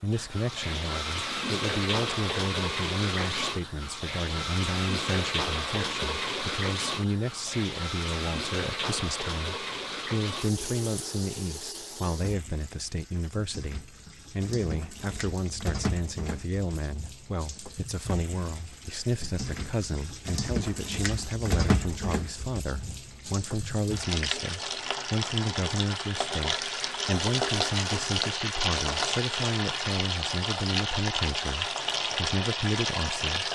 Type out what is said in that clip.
In this connection, however, it would be well to avoid making any rash statements regarding undying friendship and affection, because when you next see Abby or Walter at Christmas time, you'll have been 3 months in the East, while they have been at the State University. And really, after one starts dancing with Yale men, well, it's a funny world. He sniffs at the cousin and tells you that she must have a letter from Charlie's father, one from Charlie's minister, one from the governor of your state, and one from some disinterested party certifying that Charlie has never been in the penitentiary, has never committed arson,